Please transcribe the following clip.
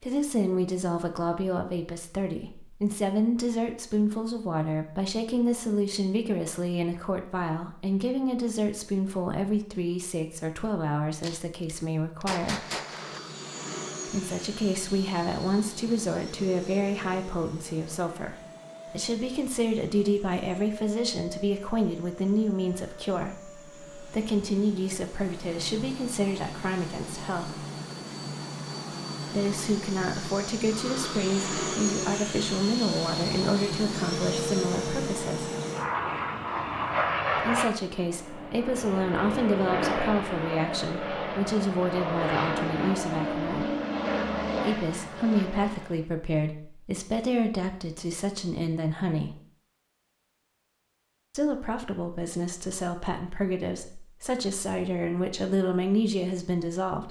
To this end, we dissolve a globule of Apis 30 in 7 dessert spoonfuls of water by shaking the solution vigorously in a quart vial and giving a dessert spoonful every 3, 6, or 12 hours as the case may require. In such a case, we have at once to resort to a very high potency of sulfur. It should be considered a duty by every physician to be acquainted with the new means of cure. The continued use of purgatives should be considered a crime against health. Those who cannot afford to go to the springs use artificial mineral water in order to accomplish similar purposes. In such a case, Apis alone often develops a powerful reaction, which is avoided by the alternate use of acronite. Apis, homeopathically prepared, is better adapted to such an end than honey. Still a profitable business to sell patent purgatives, such as cider in which a little magnesia has been dissolved.